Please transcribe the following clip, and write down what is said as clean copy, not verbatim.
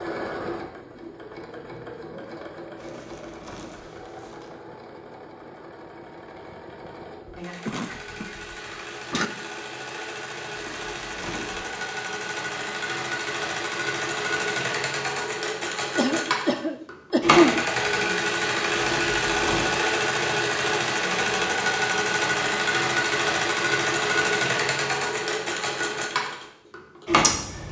(no speech)